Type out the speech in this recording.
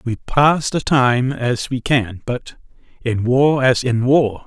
We pass the time as we can, but in war as in war,